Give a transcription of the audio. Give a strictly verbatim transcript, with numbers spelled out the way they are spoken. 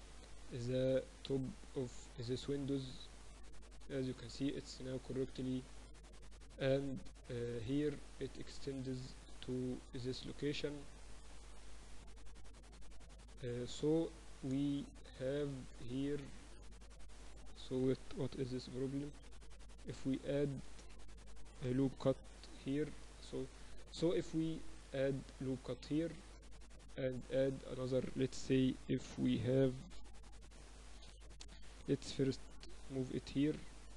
the top of this windows. As you can see, it's now correctly, and uh, here it extends to this location. Uh, so we have here, so what, what is this problem? If we add a loop cut here, so so if we add loop cut here and add another, let's say if we have, let's first move it here